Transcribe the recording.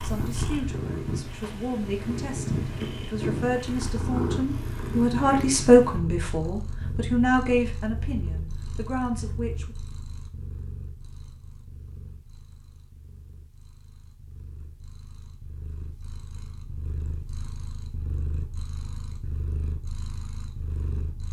Some dispute arose, which was warmly contested. It was referred to Mr. Thornton, who had hardly spoken before, but who now gave an opinion, the grounds of which